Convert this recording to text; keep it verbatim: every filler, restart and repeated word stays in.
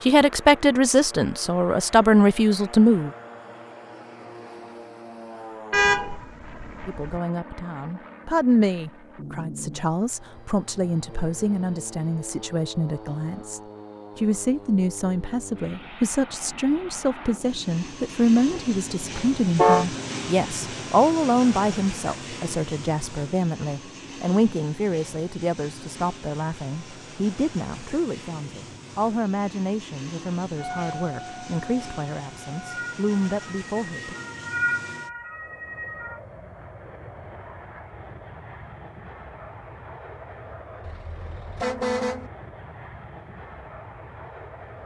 She had expected resistance or a stubborn refusal to move. People going uptown. "Pardon me," cried Sir Charles, promptly interposing and understanding the situation at a glance. She received the news so impassively, with such strange self-possession, that for a moment he was disappointed in her. "Yes, all alone by himself," asserted Jasper vehemently, and winking furiously to the others to stop their laughing. He did now, truly, Phronsie. All her imagination of her mother's hard work, increased by her absence, loomed up before her.